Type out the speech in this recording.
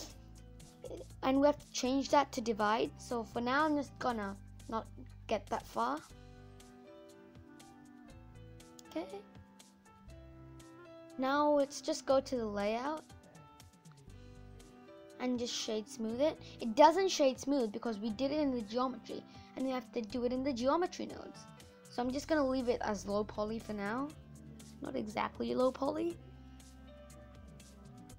and we have to change that to divide. So for now, I'm just gonna not get that far. Okay. Now let's just go to the layout and just shade smooth it. It doesn't shade smooth because we did it in the geometry, and we have to do it in the geometry nodes. So I'm just gonna leave it as low poly for now. Not exactly low poly.